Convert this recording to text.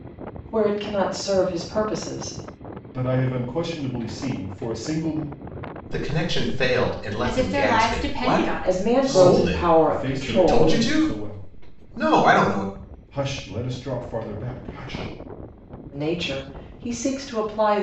where it cannot serve his purposes. But I have unquestionably seen for a single... The connection failed and left them gasping. As if their lives depended on it. As man grows in power of control... Told you to? No, I don't know. Hush, let us drop farther back. Hush. Nature, he seeks to apply